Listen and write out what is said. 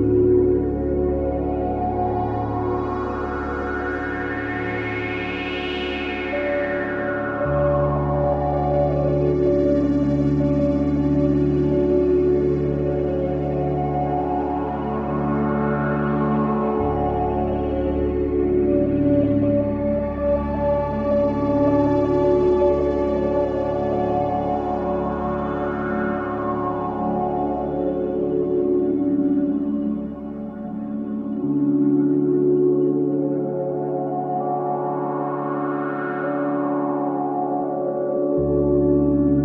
(no speech)